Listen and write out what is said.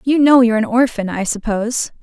You know you're an orphan, I suppose.